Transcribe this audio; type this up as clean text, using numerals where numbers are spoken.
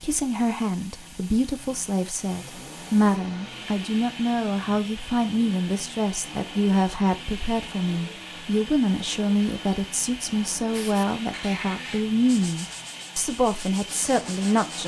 Kissing her hand, the beautiful slave said, "Madam, I do not know how you find me in this dress that you have had prepared for me. Your women assure me that it suits me so well that their heart will renew me." Mr. Boffin had certainly not